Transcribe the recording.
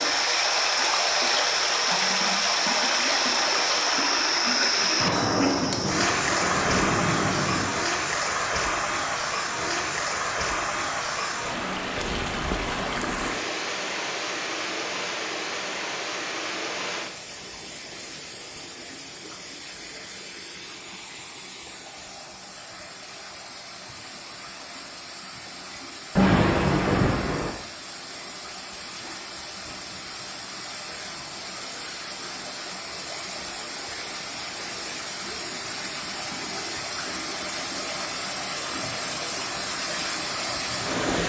(no speech)